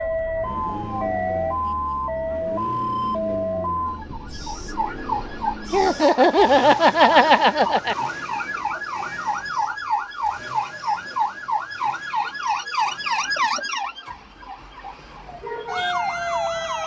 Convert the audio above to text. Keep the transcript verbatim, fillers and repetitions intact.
(no speech)